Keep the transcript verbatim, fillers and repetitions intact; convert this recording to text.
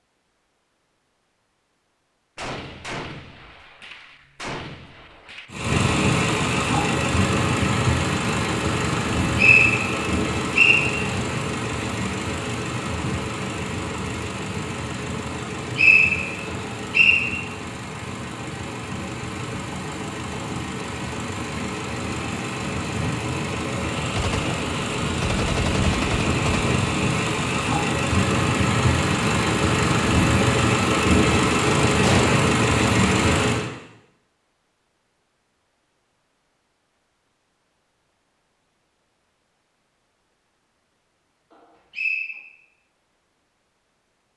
(no speech)